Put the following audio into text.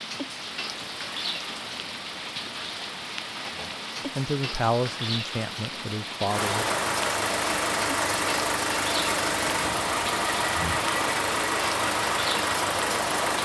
Enter the palace of enchantment with his father.